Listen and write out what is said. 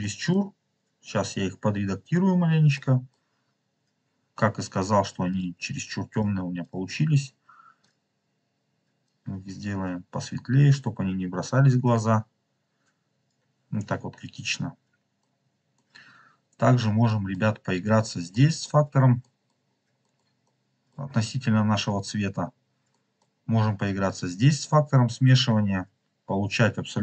чересчур. Сейчас я их подредактирую маленечко. Как и сказал, что они чересчур темные у меня получились. Сделаем посветлее, чтобы они не бросались в глаза. Вот так вот критично. Также можем, ребят, поиграться здесь с фактором относительно нашего цвета. Можем поиграться здесь с фактором смешивания. Получать абсолютно